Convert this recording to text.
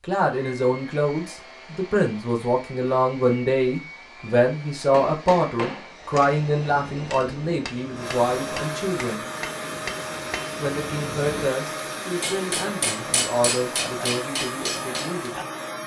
Clad in his own clothes, the prince was walking along one day when he saw a potter crying and laughing alternately with his wife and children. When the king heard this, he was very angry and ordered the donkey to be removed.